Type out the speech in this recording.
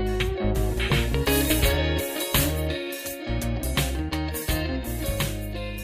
(no speech)